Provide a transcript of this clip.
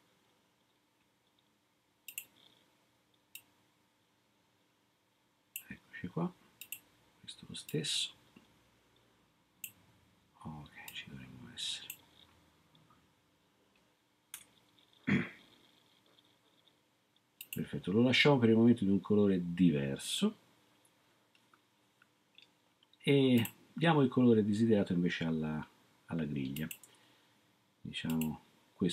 Eccoci qua, questo è lo stesso. Ok, ci dovremmo essere. Perfetto, lo lasciamo per il momento di un colore diverso e diamo il colore desiderato invece alla griglia. Diciamo